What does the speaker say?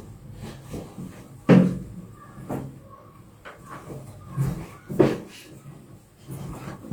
(no speech)